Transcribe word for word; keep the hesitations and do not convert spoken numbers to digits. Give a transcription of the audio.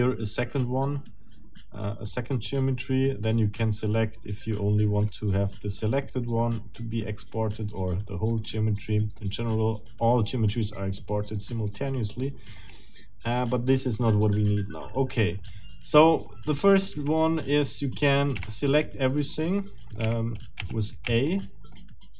here a second one, uh, a second geometry. Then you can select if you only want to have the selected one to be exported or the whole geometry. In general, all geometries are exported simultaneously, uh, but this is not what we need now. Okay, so the first one is you can select everything um, with A.